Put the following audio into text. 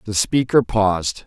The speaker paused.